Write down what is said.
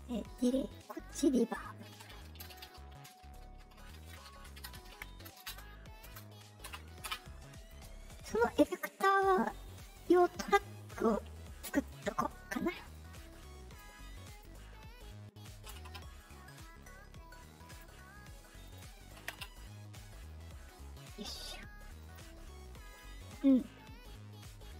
ディレイ、こっちリバーブ。そのエフェクターは用トラックを作っとこうかな。よいしょ。